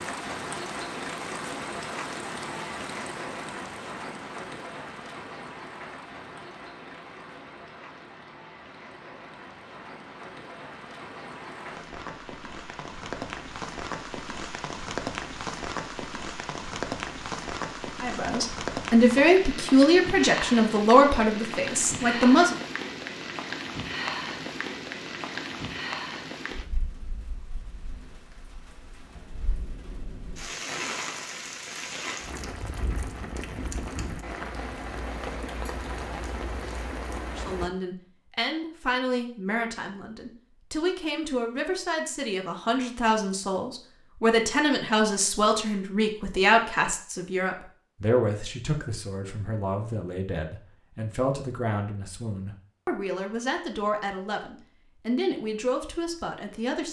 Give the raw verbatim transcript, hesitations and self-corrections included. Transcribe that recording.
And a very peculiar projection of the lower part of the face, like the muzzle. London, and finally maritime London, till we came to a riverside city of a hundred thousand souls, where the tenement houses swelter and reek with the outcasts of Europe. Therewith she took the sword from her love that lay dead, and fell to the ground in a swoon. Our wheeler was at the door at eleven, and in it we drove to a spot at the other side